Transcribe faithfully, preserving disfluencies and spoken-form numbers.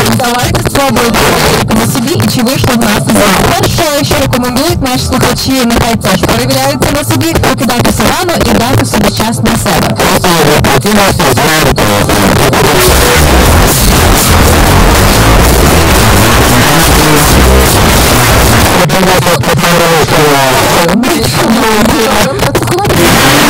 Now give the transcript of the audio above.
Давайте спробуйте на собі, чи вийшло в нас. Перше, що рекомендують наші слухачі, нехай теж перевіряються на собі, прокидатися рано і дати собі час на себе.